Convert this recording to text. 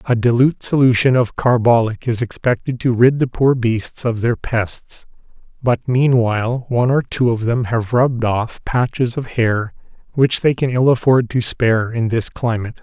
A dilute solution of carbolic is expected to rid the poor beasts of their pests, but meanwhile 1 or 2 of them have rubbed off patches of hair which they can ill afford to spare in this climate.